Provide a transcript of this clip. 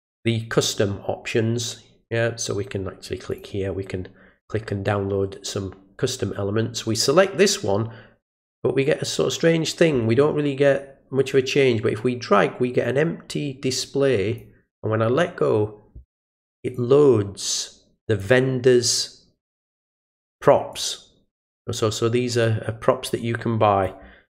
the custom options. Yeah, so we can actually click here. We can click and download some custom elements. We select this one, but we get a sort of strange thing. We don't really get much of a change, but if we drag, we get an empty display, and when I let go, it loads the vendor's props. So these are props that you can buy.